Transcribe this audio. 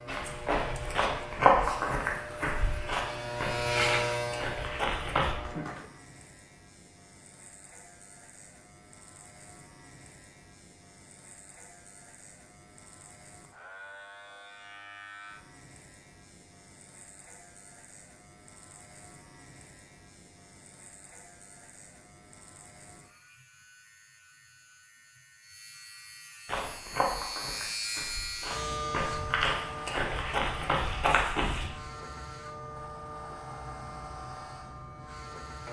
(no speech)